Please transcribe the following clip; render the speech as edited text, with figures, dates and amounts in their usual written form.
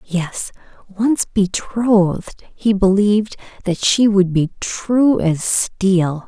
Yes, once betrothed, he believed that she would be true as steel.